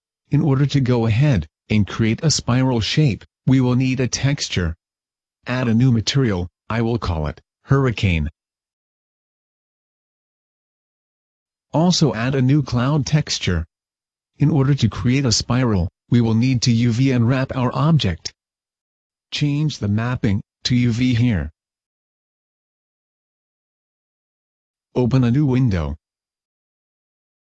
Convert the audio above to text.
In order to go ahead and create a spiral shape, we will need a texture. Add a new material, I will call it Hurricane. Also add a new cloud texture. In order to create a spiral, we will need to UV unwrap our object. Change the mapping to UV here. Open a new window.